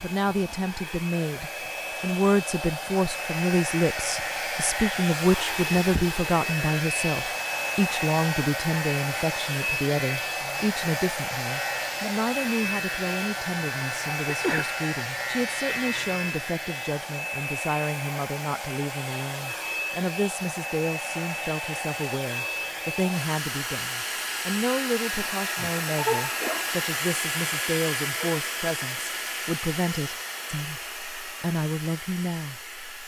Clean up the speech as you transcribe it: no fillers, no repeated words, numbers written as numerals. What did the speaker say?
But now the attempt had been made, and words had been forced from Lily's lips, the speaking of which would never be forgotten by herself. Each longed to be tender and affectionate to the other, each in a different way, but neither knew how to throw any tenderness into this first greeting. She had certainly shown defective judgment in desiring her mother not to leave them alone, and of this Mrs. Dale soon felt herself aware. The thing had to be done, and no little precautionary measure, such as this of Mrs. Dale's enforced presence, would prevent it. "And I will love you now,"